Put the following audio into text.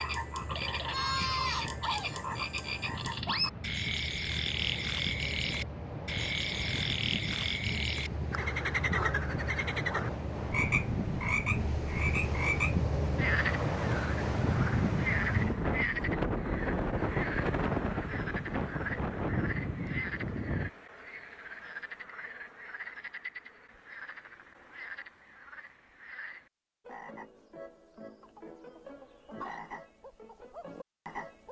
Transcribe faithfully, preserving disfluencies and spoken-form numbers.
(no speech)